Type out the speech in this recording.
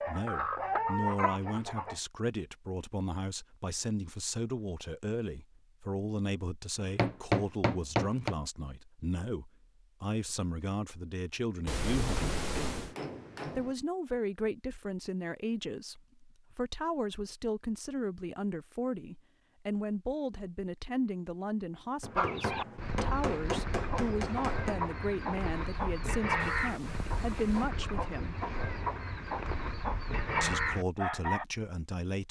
No, nor I won't have discredit brought upon the house by sending for soda water early, for all the neighbourhood to say Caudle was drunk last night. No, I've some regard for the dear children if you haven't. There was no very great difference in their ages, for Towers was still considerably under 40, and when Bold had been attending the London hospitals, Towers, who was not then the great man that he had since become, had been much with him. Mrs. Caudle to lecture and dilate